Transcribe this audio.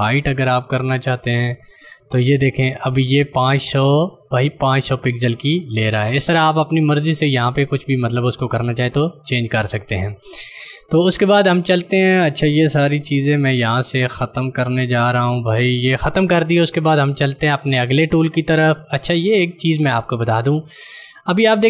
Height अगर आप करना चाहते हैं तो ये देखें अभी ये 500 पिक्सल की ले रहा है। इस तरह आप अपनी मर्ज़ी से यहाँ पे कुछ भी मतलब उसको करना चाहे तो चेंज कर सकते हैं। तो उसके बाद हम चलते हैं। अच्छा ये सारी चीज़ें मैं यहाँ से ख़त्म करने जा रहा हूँ भाई, ये ख़त्म कर दिया। उसके बाद हम चलते हैं अपने अगले टूल की तरफ। अच्छा ये एक चीज़ मैं आपको बता दूँ, अभी आप